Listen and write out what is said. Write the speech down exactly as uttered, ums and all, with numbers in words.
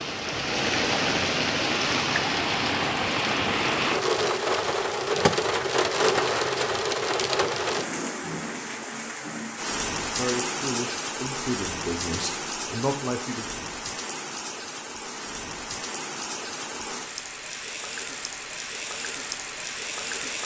very foolish and prudent business, and not likely to keep.